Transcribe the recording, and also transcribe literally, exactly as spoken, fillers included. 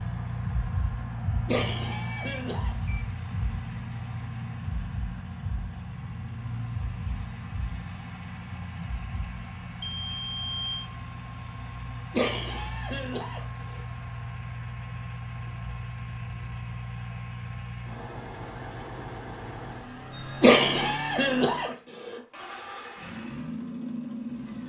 (no speech)